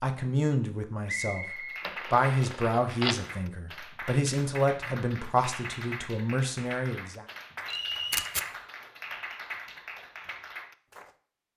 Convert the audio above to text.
I communed with myself. By his brow he is a thinker, but his intellect had been prostituted to a mercenary exact.